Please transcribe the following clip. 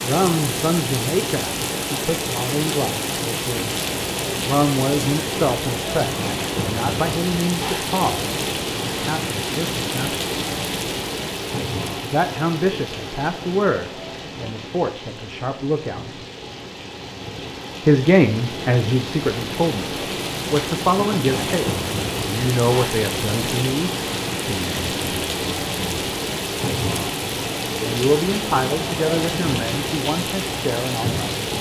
From Jamaica, he picked Marlon Glass, Rum was himself impressed, not by any means the cause. That Tom Bishop had passed the word, and the fort kept a sharp lookout. His game, as he secretly told me, was to follow and give chase. You know what they have done to me? You will be entitled, together with your men, to one-tenth share in all rights.